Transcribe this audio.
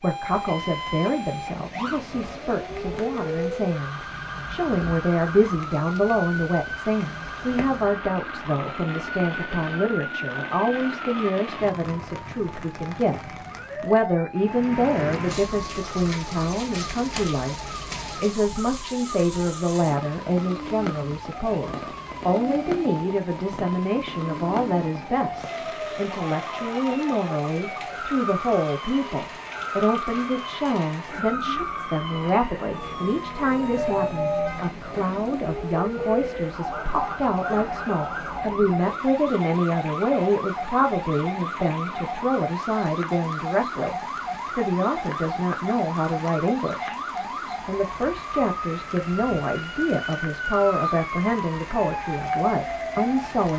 Where Cockles have buried themselves you will see spurts of water and sand, showing where they are busy down below in the wet sand. We have our doubts, though, from the Scanticon literature, always the nearest evidence of truth we can get, whether even there the difference between town and country life is as much in favor of the latter as is generally supposed. Only the need of a dissemination of all that is best, intellectually and morally, through the whole people. It opens its shells, then shuts them rapidly, and each time this happens, a cloud of young oysters is puffed out like smoke. Had we met with it in any other way, it would probably have been to throw it aside again directly, for the author does not know how to write English, and the first chapters give no idea of his power of apprehending the poetry of life. Unsullied